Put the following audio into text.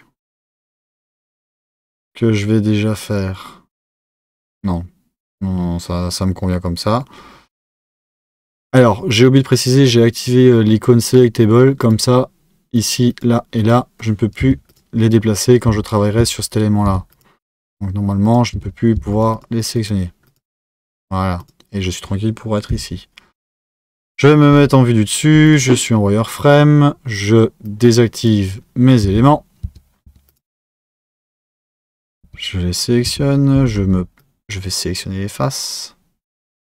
que je vais déjà faire. Non, non, ça me convient comme ça. Alors, j'ai oublié de préciser, j'ai activé l'icône Selectable, comme ça, ici, là et là, je ne peux plus les déplacer quand je travaillerai sur cet élément-là. Donc normalement, je ne peux plus pouvoir les sélectionner. Voilà, et je suis tranquille pour être ici. Je vais me mettre en vue du dessus, je suis en wireframe, je désactive mes éléments. Je les sélectionne, je vais sélectionner les faces.